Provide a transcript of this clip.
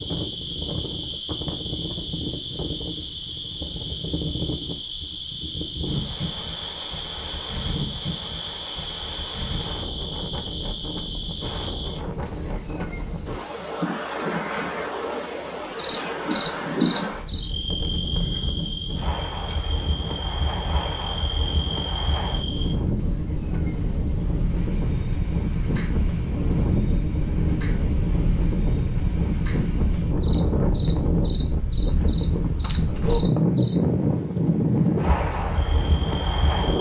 (no speech)